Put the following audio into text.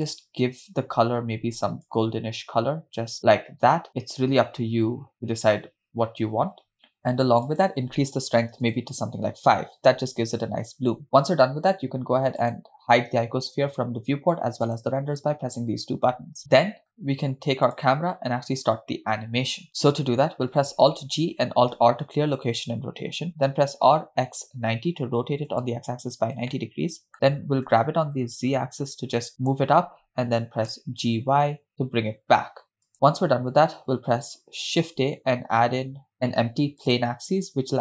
just give the color maybe some goldenish color, just like that. It's really up to you to decide what you want. And along with that, increase the strength maybe to something like 5. That just gives it a nice bloom. Once you're done with that, you can go ahead and hide the icosphere from the viewport as well as the renders by pressing these 2 buttons. Then we can take our camera and actually start the animation. So to do that, we'll press Alt-G and Alt-R to clear location and rotation. Then press RX90 to rotate it on the x-axis by 90 degrees. Then we'll grab it on the z-axis to just move it up, and then press GY to bring it back. Once we're done with that, we'll press Shift-A and add in an empty plane axis, which will